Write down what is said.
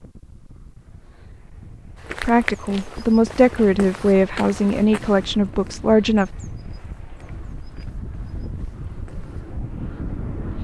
Practical, the most decorative way of housing any collection of books large enough